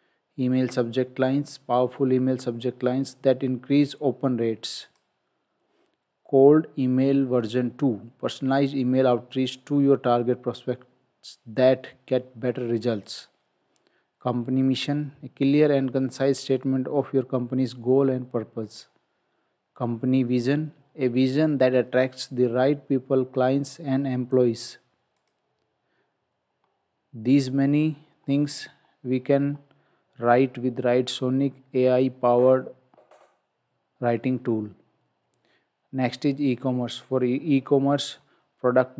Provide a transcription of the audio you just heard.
Email subject lines, powerful email subject lines that increase open rates. Cold email version 2, personalized email outreach to your target prospects that get better results. Company mission, a clear and concise statement of your company's goal and purpose. Company vision, a vision that attracts the right people, clients, and employees. These many things we can write with WriteSonic AI powered writing tool. Next is e-commerce. For e-commerce product